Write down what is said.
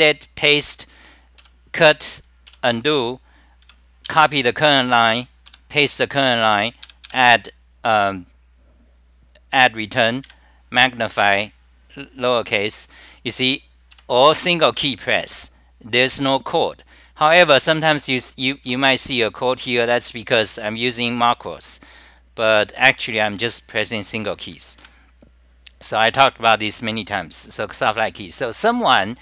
edit, paste, cut, undo, copy the current line, paste the current line, add return, magnify, lowercase. You see, all single key press. There's no code. However, sometimes you might see a code here. That's because I'm using macros, but actually I'm just pressing single keys. So I talked about this many times. So soft like keys. So someone